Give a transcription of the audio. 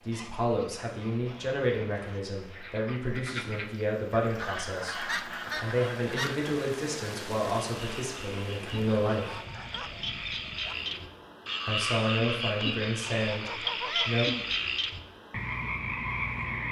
These polyps have a unique generating mechanism that reproduces them via the budding process, and they have an individual existence while also participating in communal life. I saw no fine grained sand. Nope.